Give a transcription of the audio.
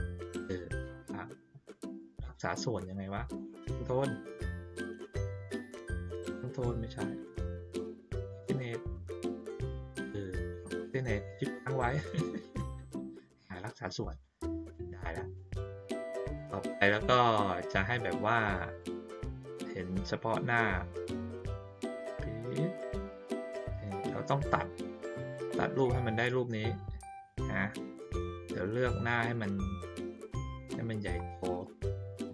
รักษาส่วนยังไงวะคอนโทรลไม่ใช่ที่เนตที่เนตจิ๊บตั้งไว้รักษาส่วนได้แล้วต่อไปแล้วก็จะให้แบบว่าเห็นเฉพาะหน้าเราต้องตัดรูปให้มันได้รูปนี้นะเดี๋ยวเลือกหน้าให้มันใหญ่โต